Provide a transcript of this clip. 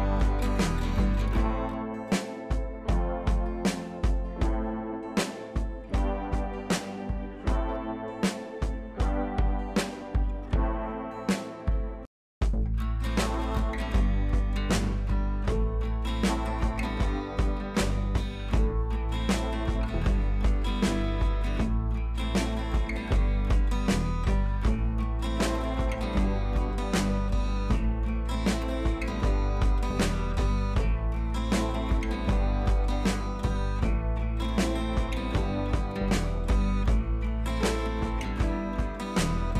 (no speech)